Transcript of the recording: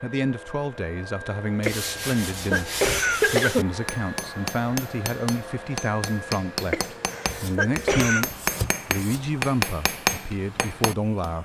At the end of 12 days, after having made a splendid dinner, he reckoned his accounts and found that he had only 50,000 francs left. And the next moment, Luigi Vampa appeared before Danglars.